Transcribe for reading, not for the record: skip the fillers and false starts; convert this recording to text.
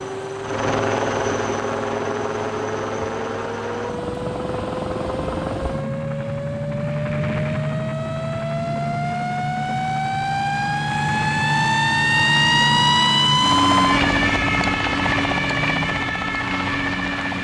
(no speech)